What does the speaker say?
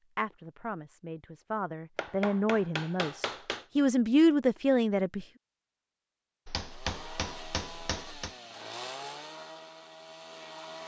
after the promise made to his father, that annoyed him the most. He was imbued with a feeling that